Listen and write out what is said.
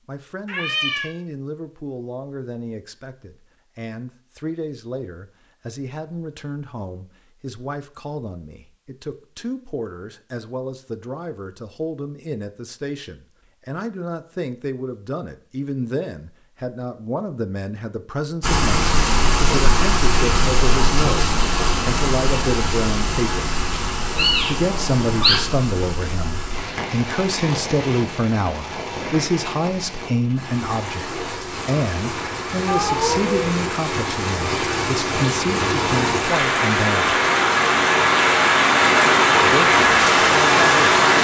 My friend was detained in Liverpool longer than he expected, and 3 days later, as he hadn't returned home, his wife called on me. It took 2 porters as well as the driver to hold him in at the station, and I do not think they would have done it, even then, had not one of the men had the presence of mind to put a handkerchief over his nose and to light a bit of brown paper. To get somebody to stumble over him and curse him steadily for an hour is his highest aim and object, and when he has succeeded in accomplishing this, his conceit becomes quite unbearable.